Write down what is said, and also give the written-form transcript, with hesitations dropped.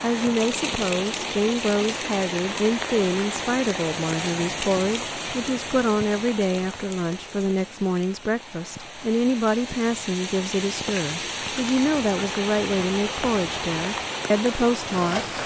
As you may suppose, Jane grows haggard and thin in spite of old Marjorie's porridge, which is put on every day after lunch for the next morning's breakfast, and anybody passing gives it a stir. Did you know that was the right way to make porridge, Derek? Read the postmark,